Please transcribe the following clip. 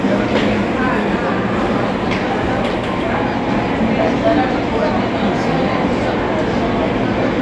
(no speech)